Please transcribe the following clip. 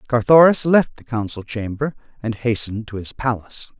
Carthoris left the council chamber and hastened to his palace.